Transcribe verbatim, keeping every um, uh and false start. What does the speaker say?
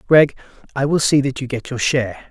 Greg, I will see that you get your share.